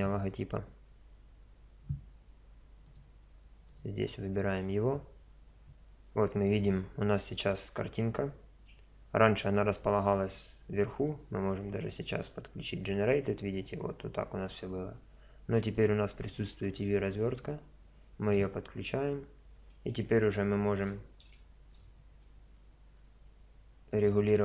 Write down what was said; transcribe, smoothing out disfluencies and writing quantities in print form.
логотипа. Здесь выбираем его. Вот мы видим, у нас сейчас картинка. Раньше она располагалась вверху. Мы можем даже сейчас подключить Generated. Видите, вот так у нас все было. Но теперь у нас присутствует TV-развертка. Мы ее подключаем. И теперь уже мы можем регулировать